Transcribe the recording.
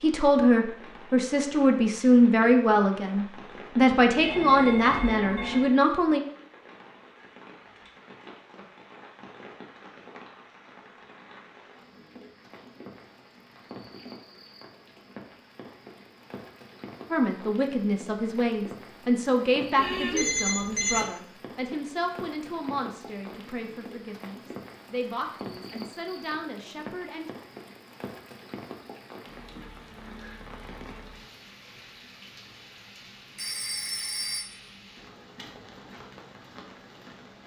He told her sister would be soon very well again, that by taking on in that manner she would not only permit the wickedness of his ways, and so gave back the dukedom of his brother, and himself went into a monastery to pray for forgiveness. They bought these and settled down as shepherd and